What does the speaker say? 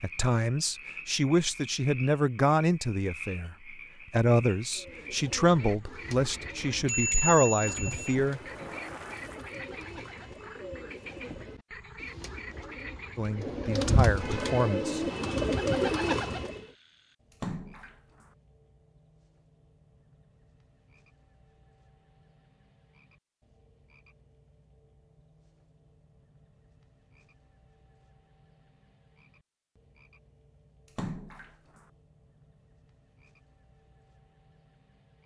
At times, she wished that she had never gone into the affair. At others, she trembled lest she should be paralyzed with fear, the entire performance.